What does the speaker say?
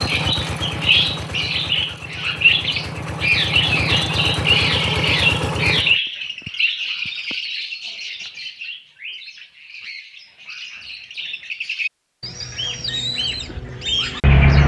(no speech)